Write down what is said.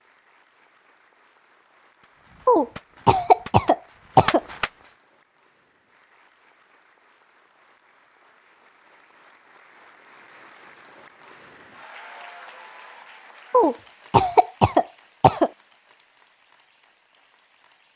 Oh, oh,